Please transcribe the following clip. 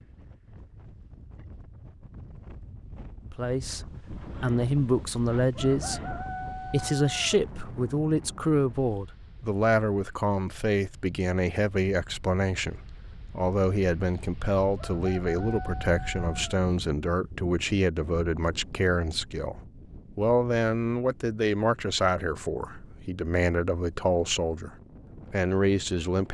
place, and the hymn books on the ledges. It is a ship with all its crew aboard. The latter, with calm faith, began a heavy explanation, although he had been compelled to leave a little protection of stones and dirt to which he had devoted much care and skill. "Well then, what did they march us out here for?" he demanded of a tall soldier, and raised his limp